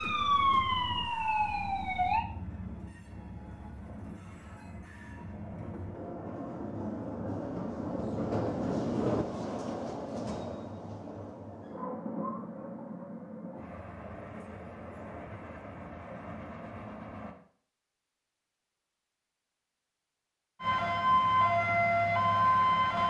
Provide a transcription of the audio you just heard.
(no speech)